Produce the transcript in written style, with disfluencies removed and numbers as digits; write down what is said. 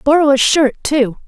Borrow a shirt, too.